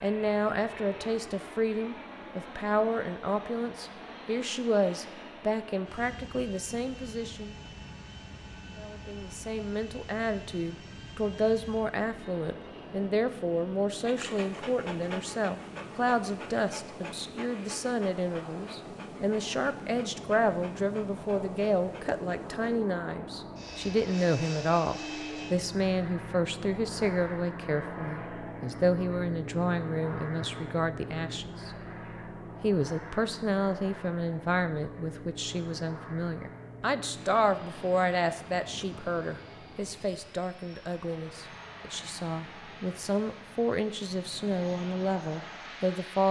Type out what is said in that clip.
And now, after a taste of freedom, of power and opulence, here she was, back in practically the same position, developing the same mental attitude toward those more affluent, and therefore more socially important than herself. Clouds of dust obscured the sun at intervals, and the sharp-edged gravel driven before the gale cut like tiny knives. She didn't know him at all, this man who first threw his cigarette away carefully, as though he were in a drawing room and must regard the ashes. He was a personality from an environment with which she was unfamiliar. I'd starve before I'd ask that sheep herder. His face darkened ugliness, but she saw, with some 4 inches of snow on the level, though the fall